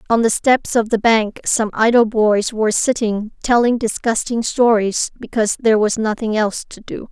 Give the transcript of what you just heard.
On the steps of the bank, some idle boys were sitting, telling disgusting stories because there was nothing else to do.